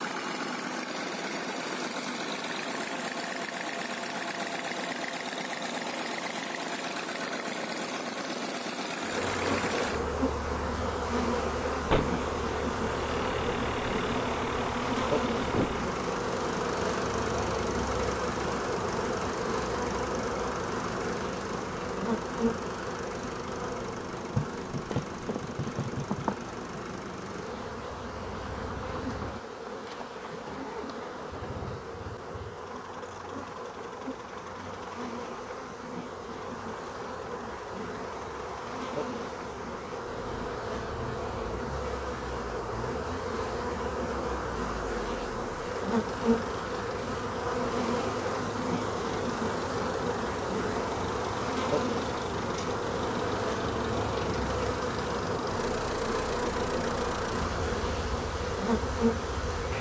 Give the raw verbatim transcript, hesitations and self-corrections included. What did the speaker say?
(no speech)